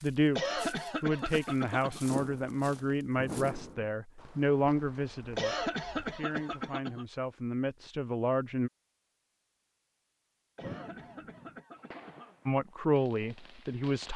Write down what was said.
The Duke, who had taken the house in order that Marguerite might rest there, no longer visited it, fearing to find himself in the midst of a large and somewhat cruelly that he was